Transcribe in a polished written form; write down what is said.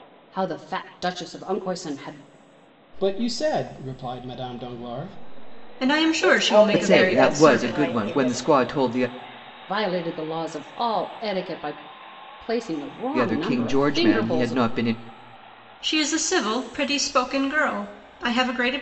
how the fat Duchess of Enkhuysen had... But you said, replied Madame Danglars. And I am sure she will make a very good servant. That was a good one, when the squaw told the... Violated the laws of all etiquette by placing the wrong number. The other King George man, he had not been in... She is a civil, pretty-spoken girl. I have a great